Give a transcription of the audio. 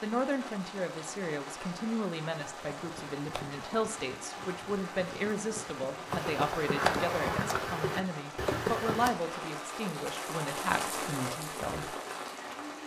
The northern frontier of Assyria was continually menaced by groups of independent hill states, which would have been irresistible had they operated together against a common enemy, but were liable to be extinguished when attacked from the deep.